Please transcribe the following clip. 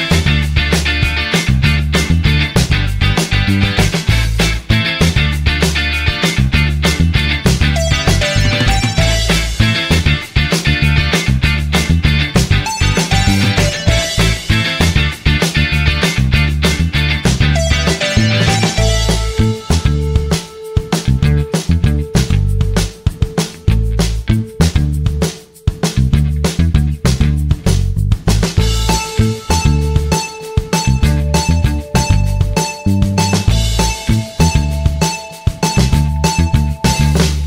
(no speech)